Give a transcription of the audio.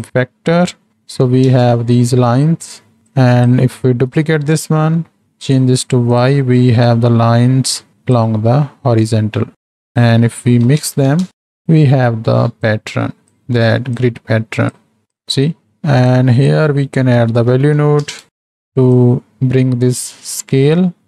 vector. So we have these lines, and if we duplicate this one, change this to Y, we have the lines along the horizontal. And if we mix them, we have the pattern, that grid pattern. See, and here we can add the value node to bring this scale